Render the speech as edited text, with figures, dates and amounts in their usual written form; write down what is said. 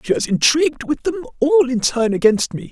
She was intrigued with them all in turn against me.